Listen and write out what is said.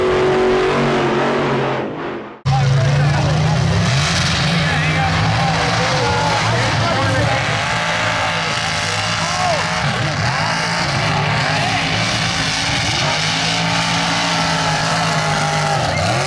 (no speech)